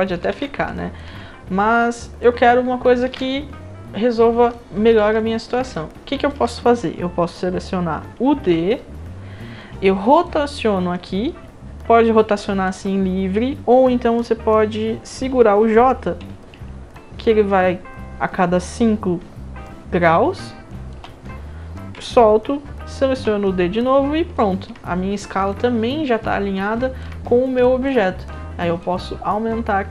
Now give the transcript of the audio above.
Pode até ficar, né? Mas eu quero uma coisa que resolva melhor a minha situação. O que eu posso fazer? Eu posso selecionar o D, eu rotaciono aqui, pode rotacionar assim livre, ou então você pode segurar o J, que ele vai a cada 5 graus, solto, seleciono o D de novo e pronto. A minha escala também já está alinhada com o meu objeto. Aí eu posso aumentar